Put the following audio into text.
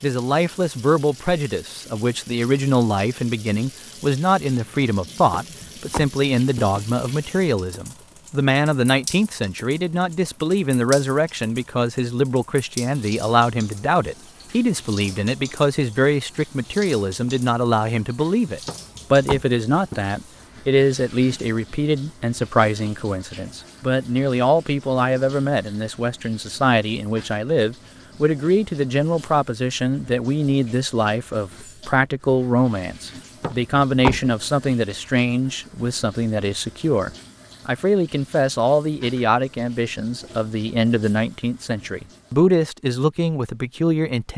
It is a lifeless verbal prejudice, of which the original life and beginning was not in the freedom of thought, but simply in the dogma of materialism. The man of the 19th century did not disbelieve in the resurrection because his liberal Christianity allowed him to doubt it. He disbelieved in it because his very strict materialism did not allow him to believe it. But if it is not that, it is at least a repeated and surprising coincidence. But nearly all people I have ever met in this Western society in which I live would agree to the general proposition that we need this life of practical romance, the combination of something that is strange with something that is secure. I freely confess all the idiotic ambitions of the end of the 19th century. Buddhist is looking with a peculiar intent